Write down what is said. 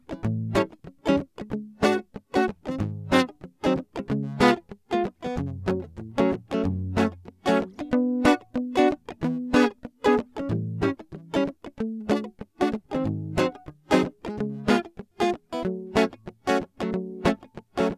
(no speech)